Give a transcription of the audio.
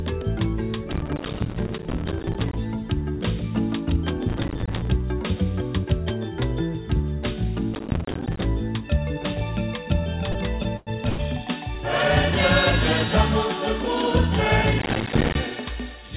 (no speech)